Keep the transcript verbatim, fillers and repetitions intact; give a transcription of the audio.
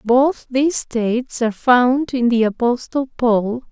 Both these states are found in the Apostle Paul